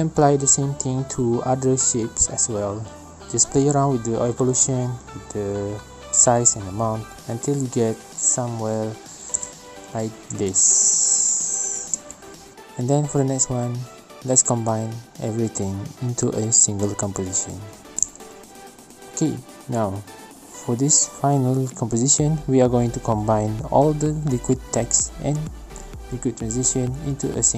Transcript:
Apply the same thing to other shapes as well. Just play around with the evolution, with the size and amount until you get somewhere like this. And then for the next one, let's combine everything into a single composition. Okay, now for this final composition, we are going to combine all the liquid text and liquid transition into a single